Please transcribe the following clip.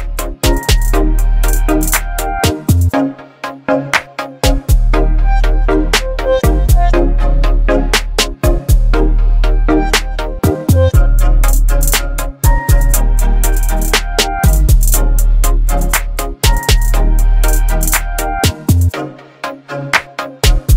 (no speech)